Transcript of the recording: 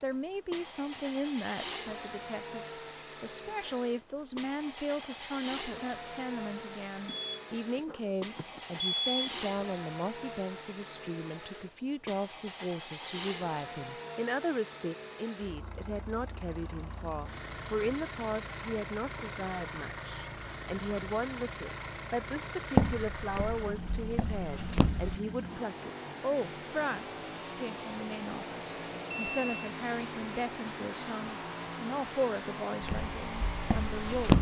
there may be something in that, said the detective. Especially if those men fail to turn up at that tenement again. Evening came, and he sank down on the mossy banks of a stream and took a few draughts of water to revive him. In other respects, indeed, it had not carried him far, for in the past he had not desired much, and he had one little. But this particular flower was to his hand, and he would pluck it. "Oh, Frank," came from the main office, and Senator Harrington beckoned to his son, and all four of the boys went in, and the road